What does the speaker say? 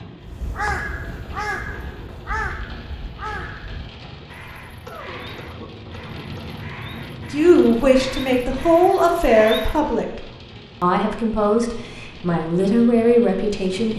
Do you wish to make the whole affair public? I have composed my literary reputation